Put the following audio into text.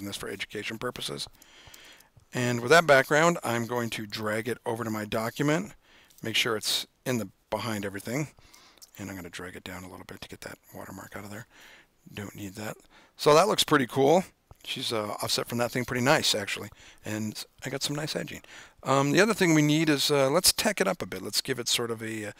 this for education purposes. And with that background, I'm going to drag it over to my document, make sure it's behind everything, and I'm going to drag it down a little bit to get that watermark out of there. Don't need that. So that looks pretty cool. She's offset from that thing pretty nice, actually, and I got some nice edging. The other thing we need is let's tech it up a bit. Let's give it sort of a